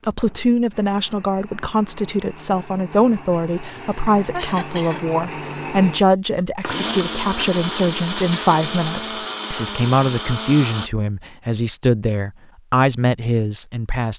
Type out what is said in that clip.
A platoon of the National Guard would constitute itself on its own authority a private council of war, and judge and execute a captured insurgent in 5 minutes. Voices came out of the confusion to him as he stood there. Eyes met his and passed